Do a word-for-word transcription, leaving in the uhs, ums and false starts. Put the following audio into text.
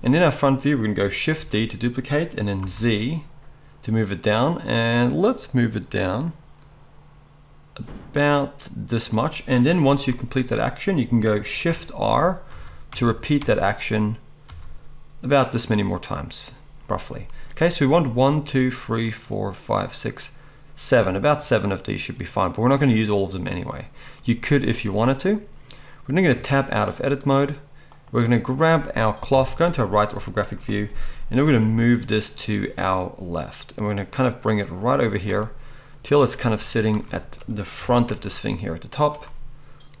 And in our front view, we're going to go Shift D to duplicate and then Z to move it down. And let's move it down about this much. And then once you complete that action, you can go Shift R to repeat that action about this many more times, roughly. Okay, so we want one, two, three, four, five, six, seven. About seven of these should be fine, but we're not going to use all of them anyway. You could if you wanted to. We're then going to tap out of edit mode. We're going to grab our cloth, go into our right orthographic view, and then we're going to move this to our left. And we're going to kind of bring it right over here till it's kind of sitting at the front of this thing here at the top,